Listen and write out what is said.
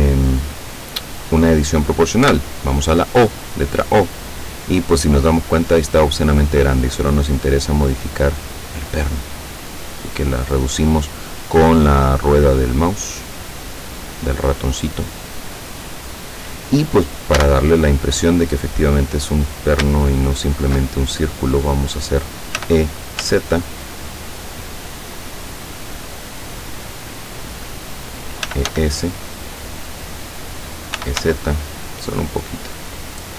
una edición proporcional. Vamos a la O, letra O, y pues si nos damos cuenta ahí está obscenamente grande y solo nos interesa modificar el perno, así que la reducimos con la rueda del mouse, del ratoncito, y pues para darle la impresión de que efectivamente es un perno y no simplemente un círculo, vamos a hacer EZ ES EZ, solo un poquito,